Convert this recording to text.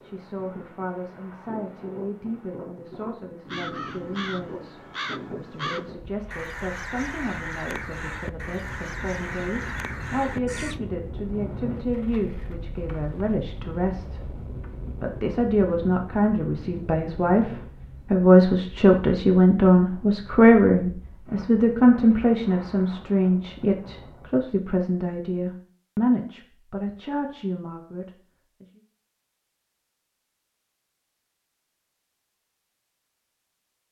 She saw her father's anxiety lay deeper than the source of his love-filling words. Mr. Wood suggested that something of the merits of the Philippics in former days might be attributed to the activity of youth, which gave a relish to rest. But this idea was not kindly received by his wife. Her voice was choked as she went on, was quivering, as with the contemplation of some strange, yet closely present idea. Manage, but I charge you, Margaret,